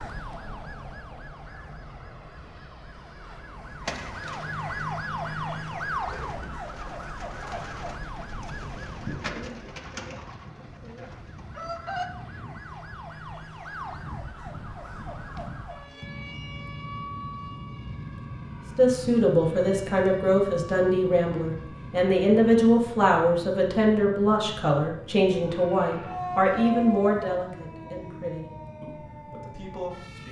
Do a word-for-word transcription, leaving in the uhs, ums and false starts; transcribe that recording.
Still suitable for this kind of growth is Dundee Rambler, and the individual flowers of a tender blush color, changing to white, are even more delicate and pretty. But the people